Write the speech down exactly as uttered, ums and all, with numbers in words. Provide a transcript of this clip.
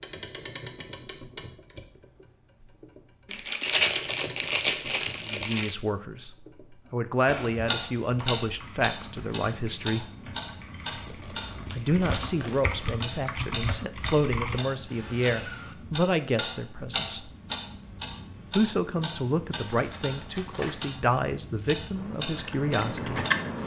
Genius workers. I would gladly add a few unpublished facts to their life history. I do not see ropes manufactured and set floating at the mercy of the air, but I guess their presence. Whoso comes to look at the bright thing too closely dies the victim of his curiosity.